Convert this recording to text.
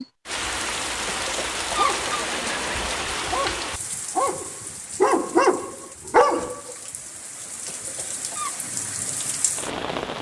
(no speech)